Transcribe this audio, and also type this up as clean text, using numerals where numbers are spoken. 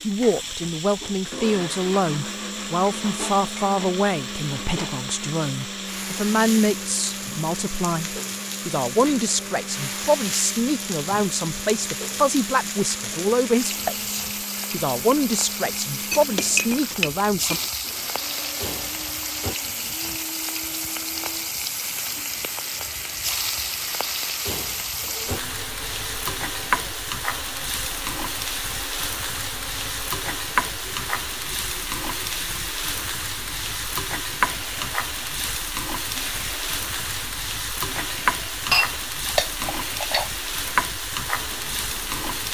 He walked in the welcoming fields alone, while from far, far away came the pedagogue's drone. If a man makes multiply, with our one disgrace, and probably sneaking around some place with fuzzy black whiskers all over his face. With our one disgrace, and probably sneaking around some...